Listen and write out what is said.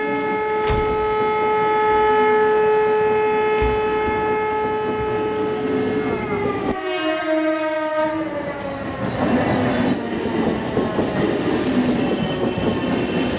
(no speech)